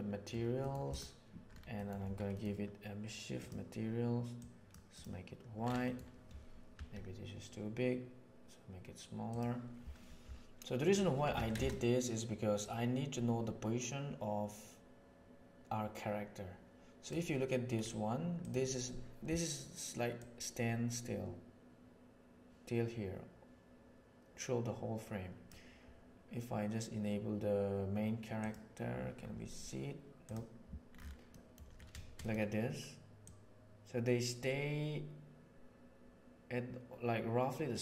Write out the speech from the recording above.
materials, and I'm gonna give it a mischief materials. Let's make it white. Maybe this is too big, so make it smaller. So the reason why I did this is because I need to know the position of our character. So if you look at this one, this is like stand still till here through the whole frame. If I just enable the main character, can we see it? Nope. Look at this. So they stay at like roughly the